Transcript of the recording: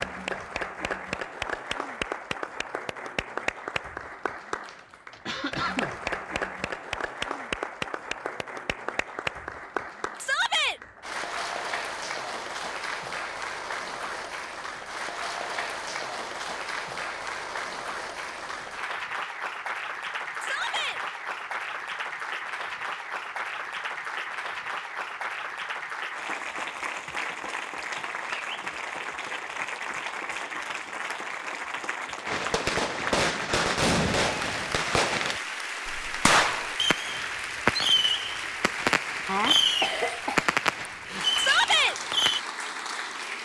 Huh?